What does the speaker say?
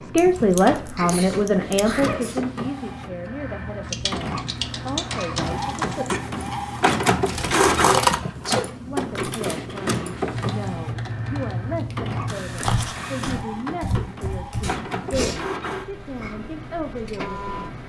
Scarcely less prominent was an ample cushioned easy chair near the head of the bed, also right to the foot. Let the chair come. No, you are less than a servant, so you do nothing for your treat. There, sit down and think over your routine.